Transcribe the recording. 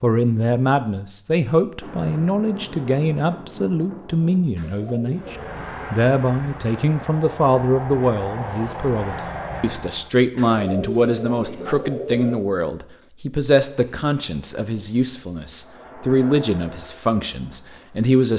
For in their madness they hoped by knowledge to gain absolute dominion over nature, thereby taking from the Father of the world his prerogative. He produced a straight line into what is the most crooked thing in the world. He possessed the conscience of his usefulness, the religion of his functions, and he was a